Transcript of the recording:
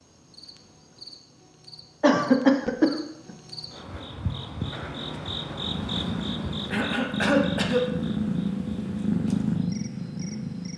(no speech)